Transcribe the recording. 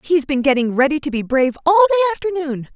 He's been getting ready to be brave all day afternoon.